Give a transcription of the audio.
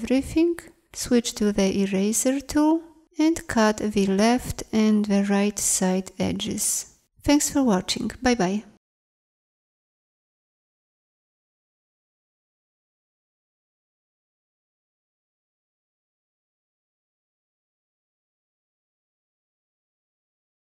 everything, switch to the eraser tool and cut the left and the right side edges. Thanks for watching. Bye bye.